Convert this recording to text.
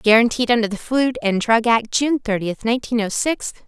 Guaranteed under the Food and Drug Act, June 30, 1906.